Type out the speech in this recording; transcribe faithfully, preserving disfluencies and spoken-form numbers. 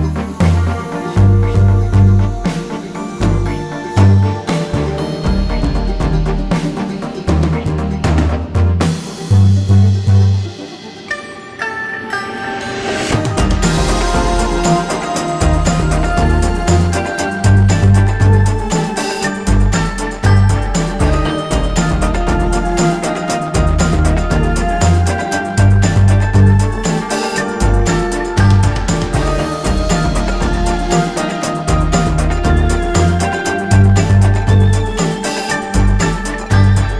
(no speech)